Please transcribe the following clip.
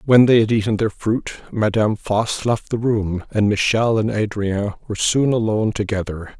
When they had eaten their fruit, Madame Fosse left the room, and Michel and Adrien were soon alone together.